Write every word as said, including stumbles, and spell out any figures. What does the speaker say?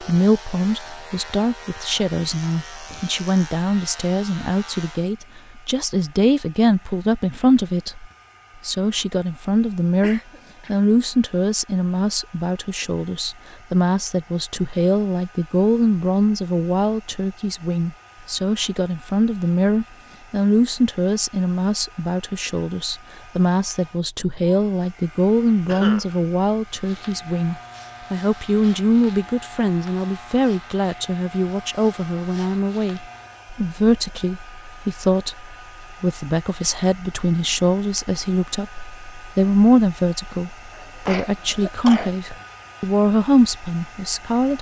The mill pond was dark with shadows now, and she went down the stairs and out to the gate just as Dave again pulled up in front of it. So she got in front of the mirror and loosened hers in a mass about her shoulders, the mass that was to Hale like the golden bronze of a wild turkey's wing. So she got in front of the mirror and loosened hers in a mass about her shoulders, the mass that was to Hale like the golden bronze of a wild turkey's wing. I hope you and June will be good friends, and I'll be very glad to have you watch over her when I am away. Vertically, he thought, with the back of his head between his shoulders as he looked up. They were more than vertical, they were actually concave. She wore her homespun, a scarlet